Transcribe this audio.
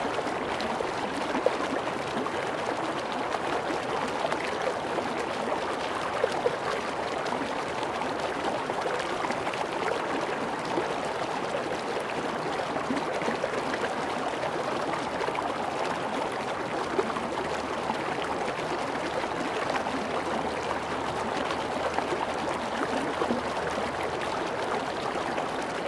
(no speech)